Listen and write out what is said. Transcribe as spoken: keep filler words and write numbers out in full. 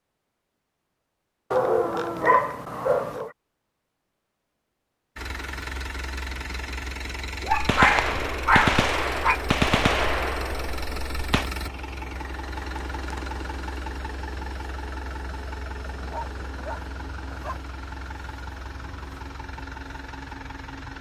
(no speech)